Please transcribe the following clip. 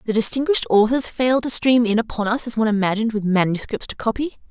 The distinguished authors fail to stream in upon us as one imagined with manuscripts to copy.